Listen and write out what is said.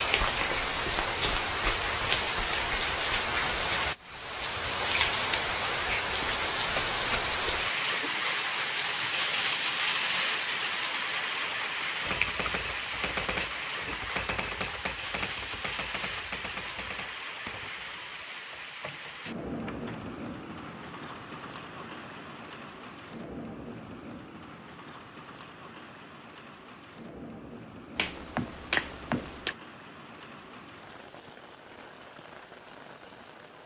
(no speech)